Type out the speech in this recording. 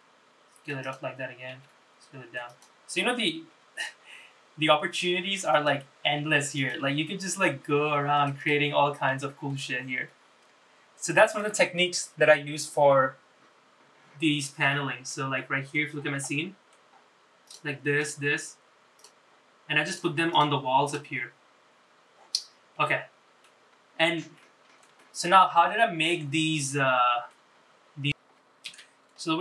Scale it up like that again. Scale it down. So you know the opportunities are like endless here. Like you could just like go around creating all kinds of cool shit here. So that's one of the techniques that I use for these paneling. So like right here, if you look at my scene, like this, and I just put them on the walls up here. Okay. And so now how did I make these